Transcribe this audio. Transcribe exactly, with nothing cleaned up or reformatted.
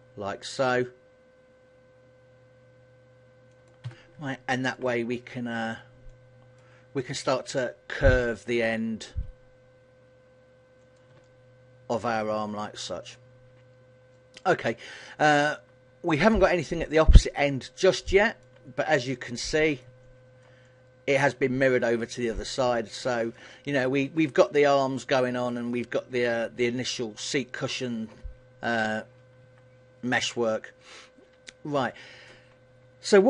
like so. Right, and that way we can uh, we can start to curve the end of our arm like such. Okay, uh, we haven't got anything at the opposite end just yet, but as you can see, it has been mirrored over to the other side. So you know we we've got the arms going on, and we've got the uh, the initial seat cushion uh, meshwork. Right. So what